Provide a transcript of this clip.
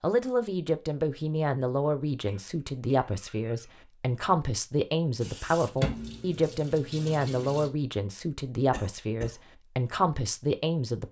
A little of Egypt and Bohemia and the lower regions suited the upper spheres, encompassed the aims of the powerful. Egypt and Bohemia and the lower regions suited the upper spheres, encompassed the aims of the